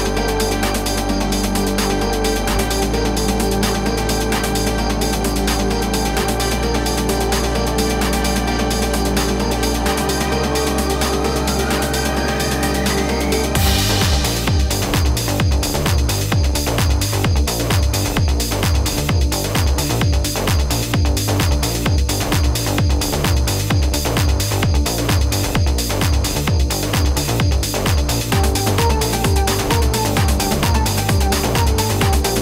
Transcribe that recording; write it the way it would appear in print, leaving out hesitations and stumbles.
(no speech)